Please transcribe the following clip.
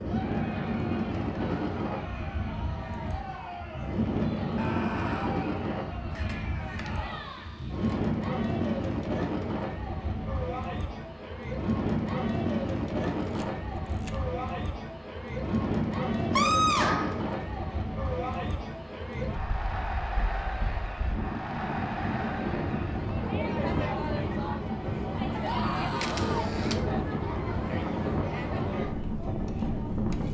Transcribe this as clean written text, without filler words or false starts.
(no speech)